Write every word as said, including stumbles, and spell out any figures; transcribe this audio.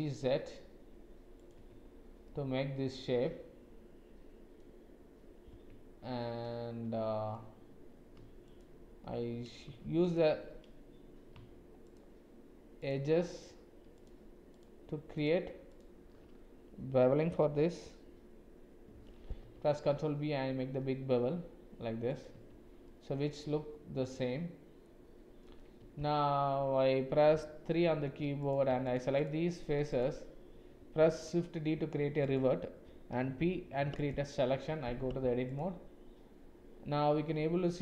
Z to make this shape, and uh, I use the edges to create beveling for this. Press Control B and make the big bevel like this, so which look the same. Now I press three on the keyboard and I select these faces, press Shift D to create a revert, and P and create a selection. I go to the edit mode. Now we can able to see